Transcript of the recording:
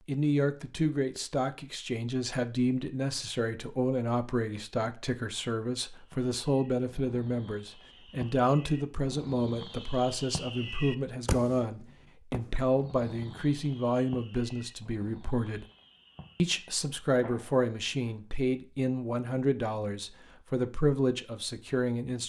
In New York, the two great stock exchanges have deemed it necessary to own and operate a stock ticker service for the sole benefit of their members, and down to the present moment, the process of improvement has gone on, impelled by the increasing volume of business to be reported. Each subscriber for a machine paid in $100 for the privilege of securing an instrument